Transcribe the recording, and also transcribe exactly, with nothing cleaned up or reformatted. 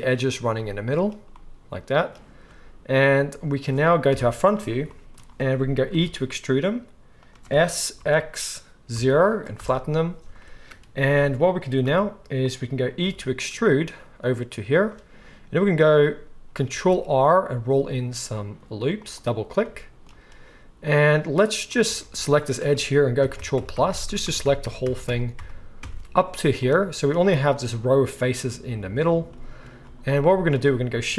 edges running in the middle, like that. And we can now go to our front view, and we can go E to extrude them, S, X, zero, and flatten them. And what we can do now is we can go E to extrude over to here, and then we can go Control R and roll in some loops, double click. And let's just select this edge here and go Control plus, just to select the whole thing up to here. So we only have this row of faces in the middle. And what we're going to do, we're going to go Shift